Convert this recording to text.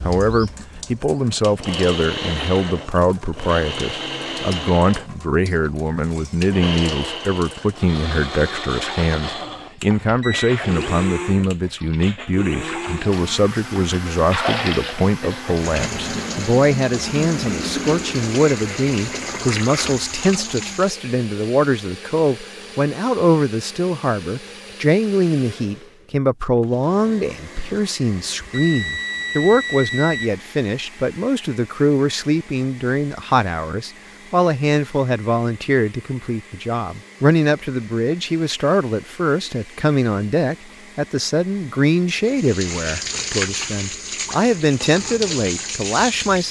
However, he pulled himself together and held the proud proprietress, a gaunt, gray-haired woman with knitting needles ever clicking in her dexterous hands, in conversation upon the theme of its unique beauties until the subject was exhausted to the point of collapse. The boy had his hands on the scorching wood of a dinghy, his muscles tensed to thrust it into the waters of the cove, when out over the still harbor, jangling in the heat, came a prolonged and piercing scream. The work was not yet finished, but most of the crew were sleeping during the hot hours, while a handful had volunteered to complete the job. Running up to the bridge, he was startled at first, at coming on deck, at the sudden green shade everywhere. Tortoise friend, I have been tempted of late to lash myself